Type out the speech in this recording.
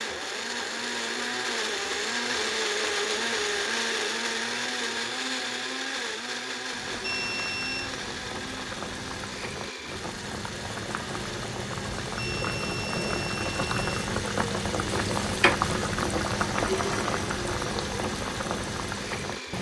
(no speech)